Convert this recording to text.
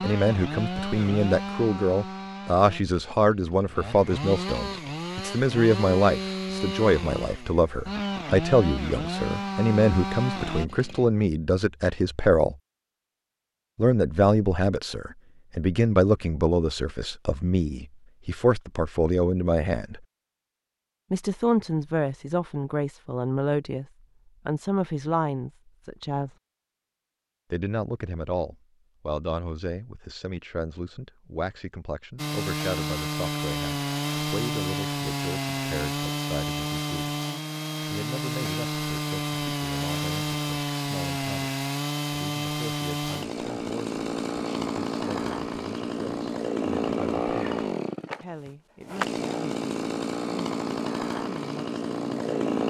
Any man who comes between me and that cruel girl, she's as hard as one of her father's millstones. It's the misery of my life, it's the joy of my life to love her. I tell you, young sir, any man who comes between Crystal and me does it at his peril. Learn that valuable habit, sir, and begin by looking below the surface of me. He forced the portfolio into my hand. Mr. Thornton's verse is often graceful and melodious, and some of his lines, such as, "They did not look at him at all, while Don Jose, with his semi-translucent, waxy complexion, overshadowed by the soft gray hat, swayed a little to the jolt of the carriage outside his empty boot. He had never made it up to her so completely in all their interest, small and tiny, and even before he had time to turn towards her, she did Kelly, it must be